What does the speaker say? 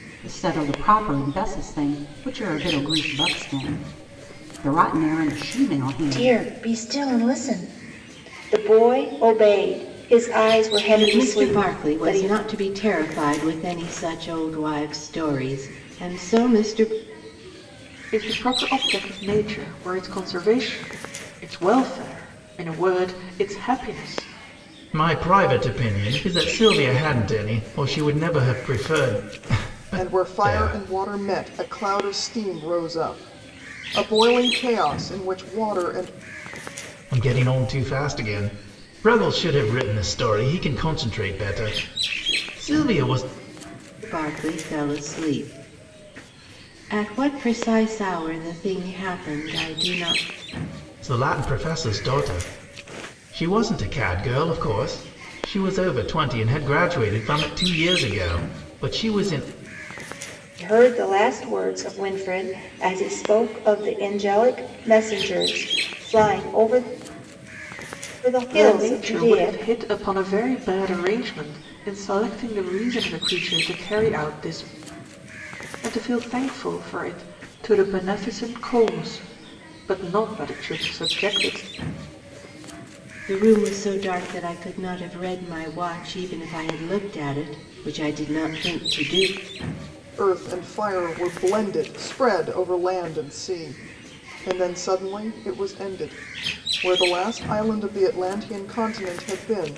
instead of the proper and bestest thing, which are a bit of greased buckskin. The rotten air and the shoe nail here. Dear, be still and listen. The boy obeyed. His eyes were heavy with sleep. Mr. Barclay was not to be terrified with any such old wives' stories, and so Mr. It's the proper object of nature for its conservation, its welfare, in a word, its happiness. My private opinion is that Sylvia hadn't any, or she would never have preferred... And where fire and water met, a cloud of steam rose up. A boiling chaos in which water and... I'm getting on too fast again. Ruggles should have written the story. He can concentrate better. Sylvia was... Barclay fell asleep. At what precise hour the thing happened, I do not... It's the Latin professor's daughter. She wasn't a cad girl, of course. She was over 20 and had graduated from it 2 years ago. But she was in... He heard the last words of Winfred as he spoke of the angelic messengers flying over the hills of Judea. Would have hit upon a very bad arrangement in selecting the reasonable creature to carry out this, and to feel thankful for it to the beneficent cause, but not that it should subject it. The room was so dark that I could not have read my watch even if I had looked at it, which I did not think to do. Earth and fire were blended, spread over land and sea. And then suddenly it was ended. Where the last island of the Atlantean continent had been,